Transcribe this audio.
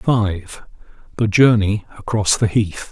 5. The Journey Across the Heath.